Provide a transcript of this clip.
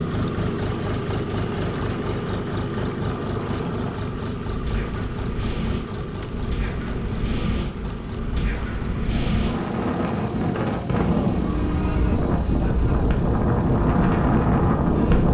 (no speech)